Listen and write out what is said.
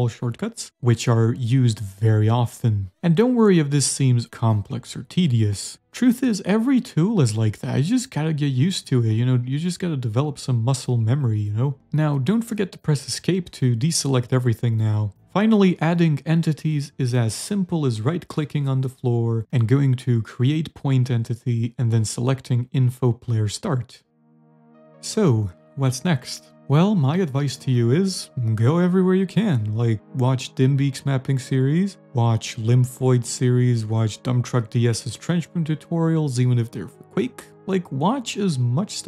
shortcuts, which are used very often. And don't worry if this seems complex or tedious. Truth is, every tool is like that. You just gotta get used to it, you just gotta develop some muscle memory, Now, don't forget to press escape to deselect everything now. Finally, adding entities is as simple as right-clicking on the floor and going to Create Point Entity and then selecting Info Player Start. So, what's next? Well, my advice to you is go everywhere you can, like watch Dimbeek's mapping series, watch Lymphoid series, watch Dumbtruck DS's Trenchman tutorials, even if they're for Quake. Like, watch as much stuff